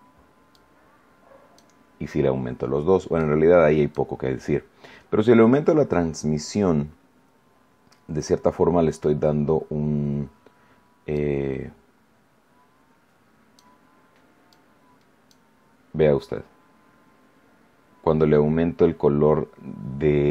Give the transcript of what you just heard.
Y si le aumento los dos, bueno, en realidad ahí hay poco que decir. Pero si le aumento la transmisión, de cierta forma le estoy dando un... vea usted. Cuando le aumento el color de